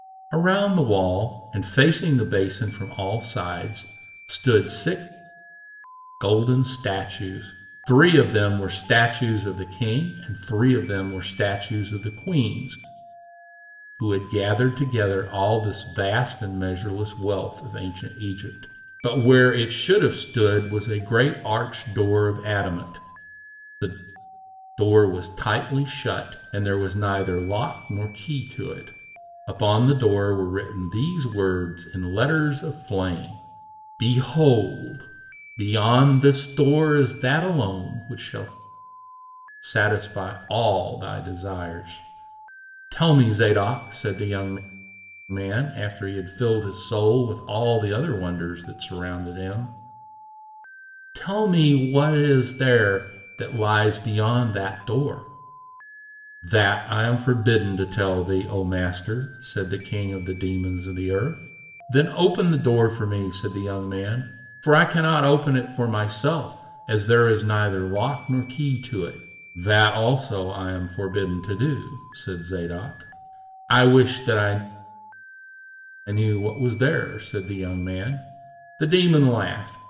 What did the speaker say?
Around the wall and facing the basin from all sides stood 6 golden statues. 3 of them were statues of the king, and 3 of them were statues of the queens, who had gathered together all this vast and measureless wealth of ancient Egypt. But where it should have stood was a great arched door of adamant. The door was tightly shut, and there was neither lock nor key to it. Upon the door were written these words in letters of flame: "Behold, beyond this door is that alone which shall satisfy all thy desires." "Tell me, Zadok," said the young man, after he had filled his soul with all the other wonders that surrounded him, "tell me what is there that lies beyond that door." "That I am forbidden to tell thee, O master," said the king of the demons of the earth. "Then open the door for me," said the young man, "for I cannot open it for myself, as there is neither lock nor key to it." "That also I am forbidden to do," said Zadok. "I wish that I knew what was there," said the young man. The demon laughed.